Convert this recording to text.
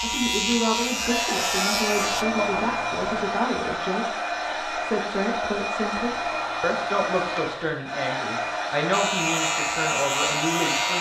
If you are very business, then you will see what is actually to evaluate, Judge, said Fred quite simply. Don't look so stern and angry. I know he means to turn over a new leaf.